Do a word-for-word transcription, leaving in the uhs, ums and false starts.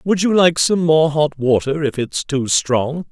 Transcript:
Would you like some more hot water if it's too strong?